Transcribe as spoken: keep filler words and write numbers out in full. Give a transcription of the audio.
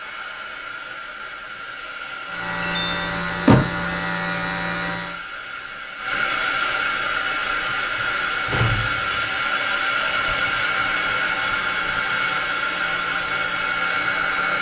(no speech)